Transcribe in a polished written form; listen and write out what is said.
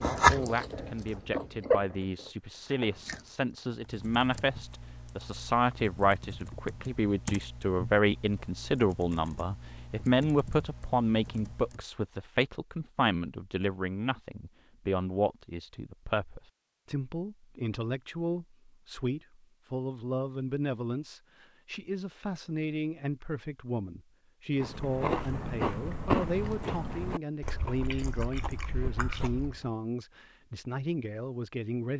All that can be objected by these supercilious censors. It is manifest the society of writers would quickly be reduced to a very inconsiderable number if men were put upon making books with the fatal confinement of delivering nothing beyond what is to the purpose. Simple, intellectual, sweet, full of love and benevolence, she is a fascinating and perfect woman. She is tall and pale. While they were talking and exclaiming, drawing pictures and singing songs, Miss Nightingale was getting ready